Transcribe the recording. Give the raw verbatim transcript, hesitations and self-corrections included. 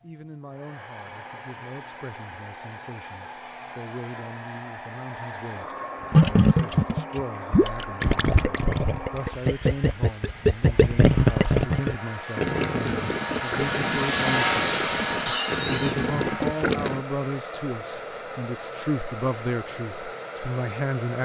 Even in my own heart I could give no expression to my sensations. They weighed on me with a mountain's weight. I almost destroyed in agony of mind. Thus I returned home, and entering the house, presented myself to the family, who waited for its answer. But it brought all our brothers to us, and its truth above their truth. Threw my hands in